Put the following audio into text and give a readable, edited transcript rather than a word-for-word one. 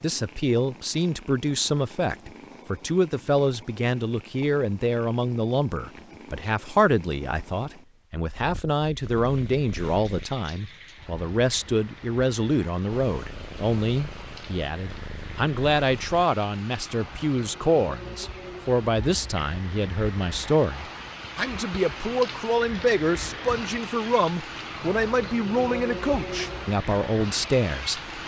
This appeal seemed to produce some effect, for two of the fellows began to look here and there among the lumber, but half-heartedly, I thought, and with half an eye to their own danger all the time, while the rest stood irresolute on the road. "Only," he added, "I'm glad I trod on Master Pugh's corns," for by this time he had heard my story. "I'm to be a poor crawling beggar sponging for rum when I might be rolling in a coach." Up our old stairs,